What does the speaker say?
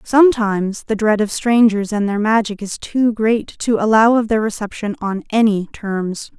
Sometimes the dread of strangers and their magic is too great to allow of their reception on any terms.